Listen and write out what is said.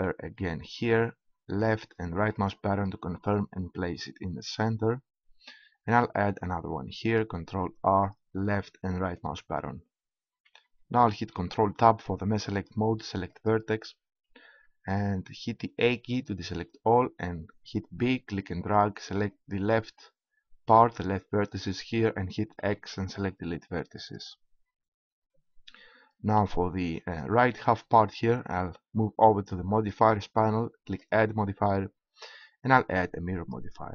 pair again here, left and right mouse button to confirm and place it in the center, and I'll add another one here, Control R, left and right mouse button. Now I'll hit Control Tab for the mesh select mode, select vertex, and hit the A key to deselect all, and hit B, click and drag, select the left part, the left vertices here, and hit X and select delete vertices. Now for the right half part here, I'll move over to the modifiers panel, click Add Modifier, and I'll add a mirror modifier.